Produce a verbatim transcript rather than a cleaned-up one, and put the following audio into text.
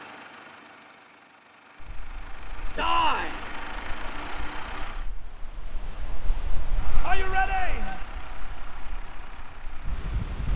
Die! Are you ready?